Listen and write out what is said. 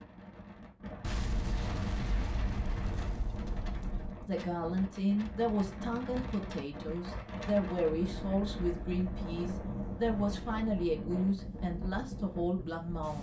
The galantine, there was tongue and potatoes, there were rissoles with green peas, there was finally a goose, and last of all blancmange.